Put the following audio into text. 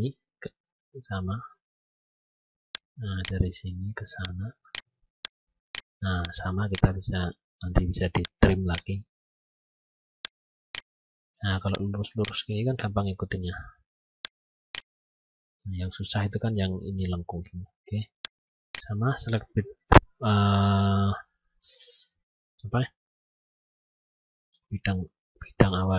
sama. Nah, dari sini ke sana. Nah, sama, kita nanti bisa di trim lagi. Nah, kalau lurus-lurus gini kan gampang ikutinnya. Nah, yang susah itu kan yang ini lengkung gini. Oke. Sama, select bidang awal